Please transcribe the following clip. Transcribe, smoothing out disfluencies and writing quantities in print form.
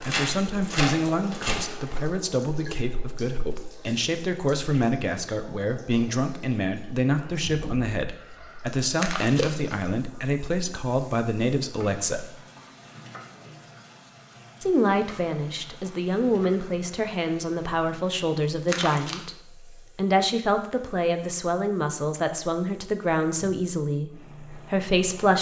After some time cruising along the coast, the pirates doubled the Cape of Good Hope and shaped their course for Madagascar, where, being drunk and mad, they knocked their ship on the head, at the south end of the island, at a place called by the natives Alexa. The light vanished as the young woman placed her hands on the powerful shoulders of the giant, and as she felt the play of the swelling muscles that swung her to the ground so easily, her face flushed